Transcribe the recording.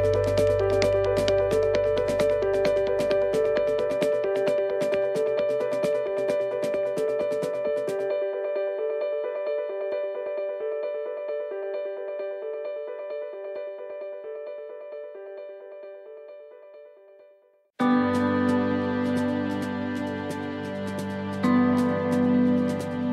(no speech)